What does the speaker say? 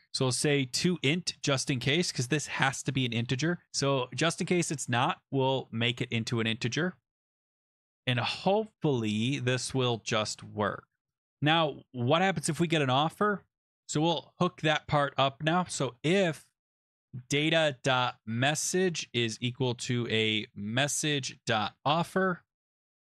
So we'll say toInt just in case, because this has to be an integer. So just in case it's not, we'll make it into an integer. And hopefully this will just work. Now, what happens if we get an offer? So we'll hook that part up now. So if data.message is equal to a message.offer,